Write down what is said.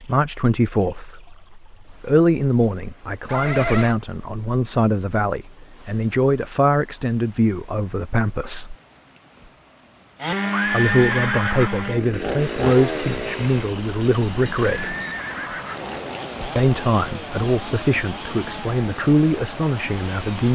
March 24th. Early in the morning, I climbed up a mountain on one side of the valley and enjoyed a far extended view over the pampas. A little rubbed on paper gave it a faint rose tinge mingled with a little brick red. Gained time, but all sufficient to explain the truly astonishing amount of